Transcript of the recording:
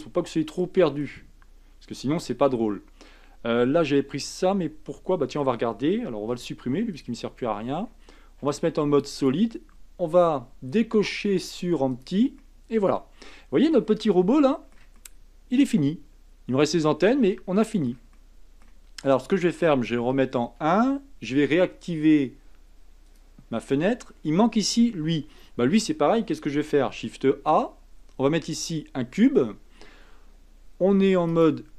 faut pas que vous soyez trop perdu, parce que sinon c'est pas drôle. Là j'avais pris ça, mais pourquoi? Bah tiens, on va regarder. Alors on va le supprimer puisqu'il ne sert plus à rien. On va se mettre en mode solide, on va décocher sur empty, et voilà. Vous voyez notre petit robot là, il est fini. Il me reste les antennes, mais on a fini. Alors ce que je vais faire, je vais le remettre en 1, je vais réactiver ma fenêtre. Il manque ici lui. Bah lui c'est pareil, qu'est-ce que je vais faire? Shift A, on va mettre ici un cube. On est en mode